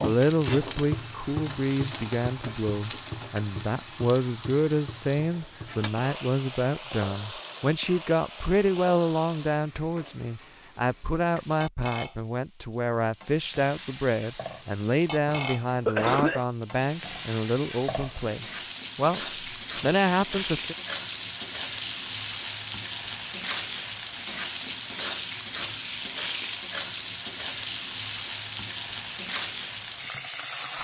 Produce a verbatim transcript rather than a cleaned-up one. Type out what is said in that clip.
A little riptwick cool breeze began to blow, and that was as good as saying the night was about done. When she'd got pretty well along down towards me, I put out my pipe and went to where I fished out the bread, and lay down behind a log on the bank in a little open place. Well, then I happened to think